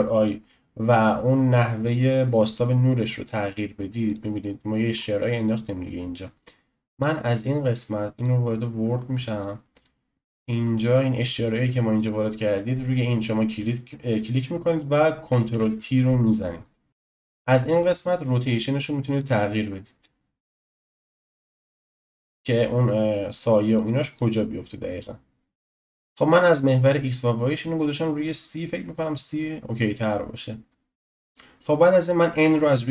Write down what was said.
HDRI و اون نحوه بازتاب نورش رو تغییر بدید، ببینید ما یه HDRI انداختیم دیگه اینجا. من از این قسمت اینو وارد ورد میشم، اینجا این HDRI که ما اینجا وارد کردید روی این شما کلیک میکنید و کنترل تی رو میزنید. از این قسمت روتیشنش رو میتونید تغییر بدید که اون سایه و ایناش کجا بیفته دقیقا. خب من از محور X و Yش اینو گذاشتم روی C، فکر میکنم C اوکی تر باشه. خب بعد از این من N رو از روی